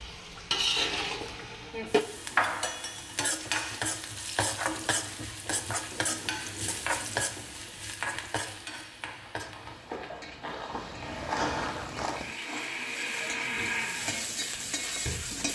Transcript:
Yes.